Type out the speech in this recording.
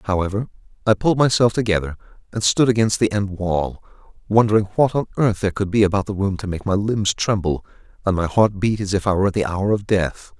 However, I pulled myself together and stood against the end wall, wondering what on earth there could be about the room to make my limbs tremble and my heart beat as if I were at the hour of death.